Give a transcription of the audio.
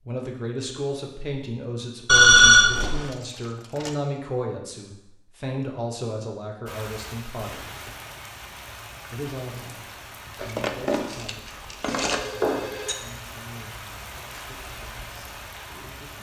One of the greatest schools of painting owes its origin to the tea master Honami Koyatsu, famed also as a lacquer artist in pottery. It is all